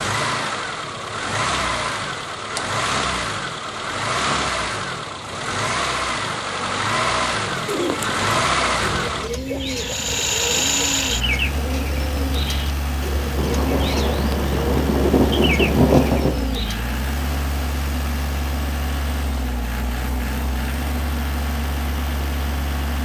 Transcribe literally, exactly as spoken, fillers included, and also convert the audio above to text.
(no speech)